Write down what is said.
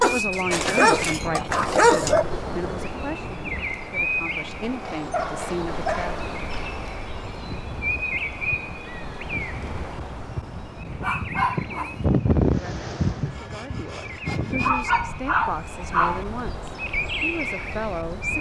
It was a long journey from Brightport to Citadel, and it was a question if he could accomplish anything at the scene of the tragedy. Who used stamp boxes more than once. He was a fellow